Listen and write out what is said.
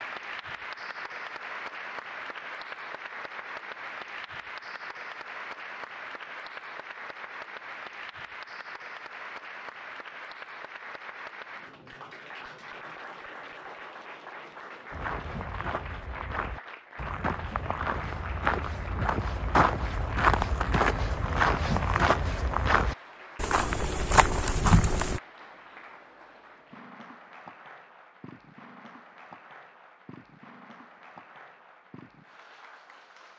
(no speech)